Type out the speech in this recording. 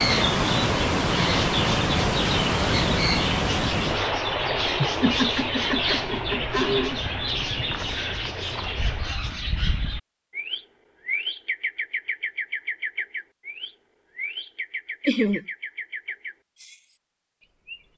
Ew.